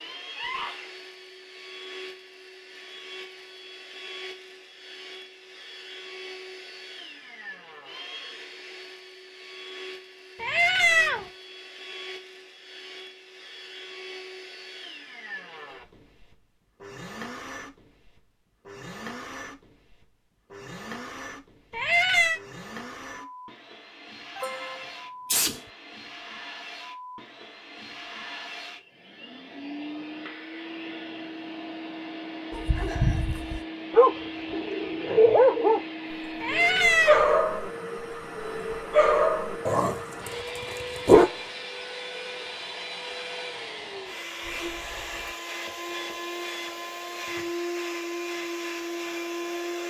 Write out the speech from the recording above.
(no speech)